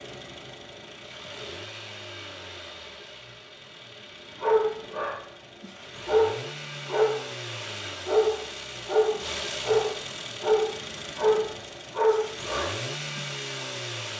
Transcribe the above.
(no speech)